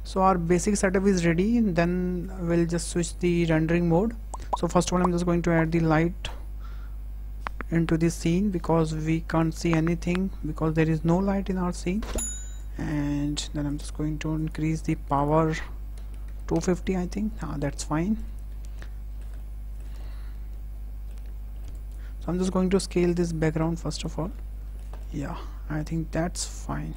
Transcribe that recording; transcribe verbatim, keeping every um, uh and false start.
So our basic setup is ready, then we'll just switch the rendering mode. So first of all, I'm just going to add the light into the scene because we can't see anything because there is no light in our scene. And then I'm just going to increase the power two fifty, I think. Ah, that's fine. So I'm just going to scale this background first of all. Yeah, I think that's fine.